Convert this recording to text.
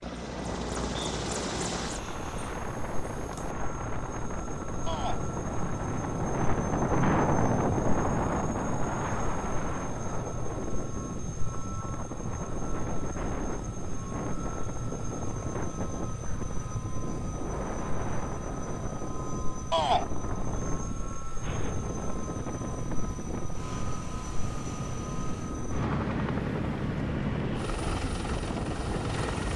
(no speech)